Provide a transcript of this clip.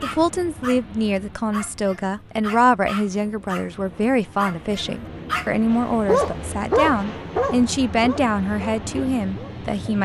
The Fultons lived near the Conestoga, and Robert and his younger brothers were very fond of fishing. For any more orders, but sat down, and she bent down her head to him that he might